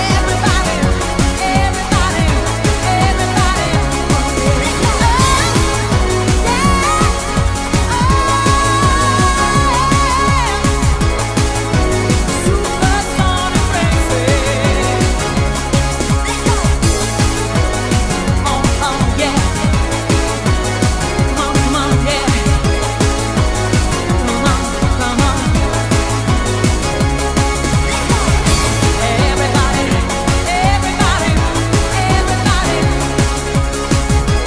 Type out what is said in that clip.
(no speech)